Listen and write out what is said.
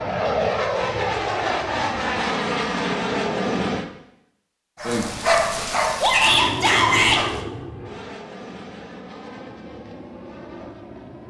(no speech)